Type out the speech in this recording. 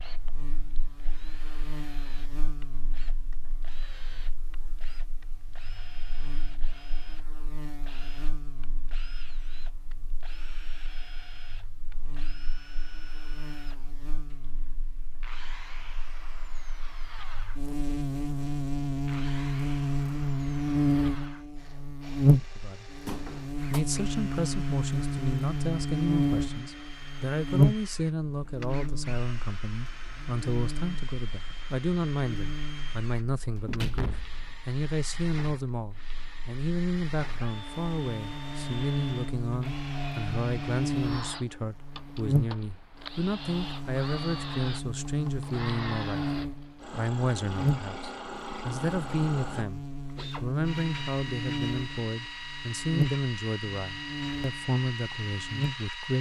Made such impressive motions to me not to ask any more questions, that I could only sit and look at all the silent company until it was time to go to bed. I do not mind them. I mind nothing but my grief, and yet I see and know them all, and even in the background, far away, see Minnie looking on, and her eye glancing on her sweetheart, who is near me. Do not think I have ever experienced so strange a feeling in my life. I am wiser now, perhaps. Instead of being with them, remembering how they had been employed, and seeing them enjoy the ride, that former declaration with great